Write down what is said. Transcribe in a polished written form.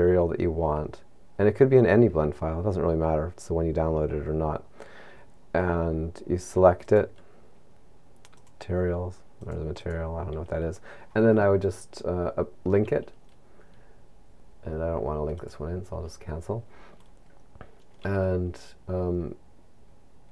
material that you want. And it could be in any blend file, it doesn't really matter if it's the one you downloaded or not. And you select it, materials, there's the material, I don't know what that is. And then I would just link it. And I don't want to link this one in, so I'll just cancel. And